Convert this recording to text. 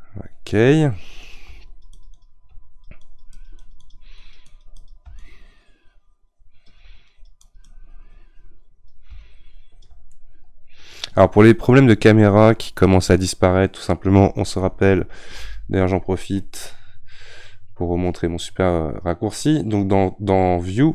Ok. Alors pour les problèmes de caméra qui commencent à disparaître, tout simplement, on se rappelle, d'ailleurs j'en profite pour vous montrer mon super raccourci. Donc dans View,